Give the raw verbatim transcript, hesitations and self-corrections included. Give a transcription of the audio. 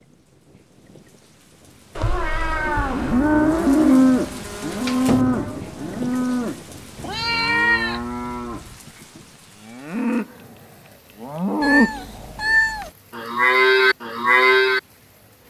(no speech)